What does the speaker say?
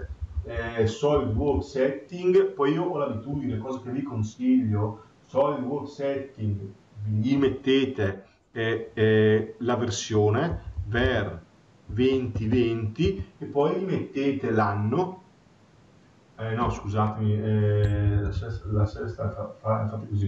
SolidWorks Setting. Poi io ho l'abitudine, cosa che vi consiglio, SolidWorks Setting, gli mettete la versione VER 2020 e poi gli mettete l'anno. No, scusatemi, la sesta fate così,